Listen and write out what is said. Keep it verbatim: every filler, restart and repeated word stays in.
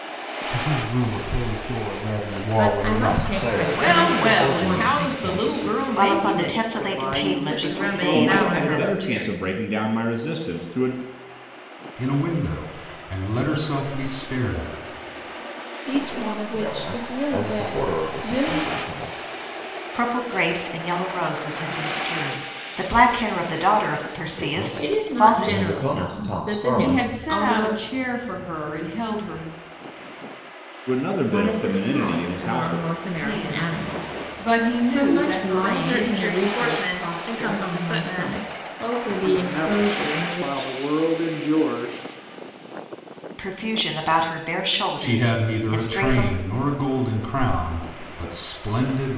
But I must make well, well, and how is the little girl While up on the tessellated pavement for days. Now I have a better chance of breaking down my resistance through it in a window and let herself be stared at. Each one of which is really bad. Purple grapes and yellow roses have been strewn. The black hair of the daughter of Perseus. It is not general that he had set out a chair for her and held her. To another bit of femininity in his house. North American animals. But he knew that her certain Jersey horsemen often come as a footman. Over the enclosure while the world endures. Perfusion about her bare shoulders. She had neither a train nor a golden crown, but splendid